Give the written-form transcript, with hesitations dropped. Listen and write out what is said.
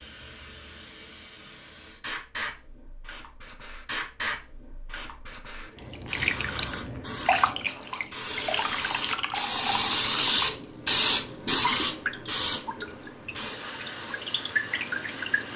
(no speech)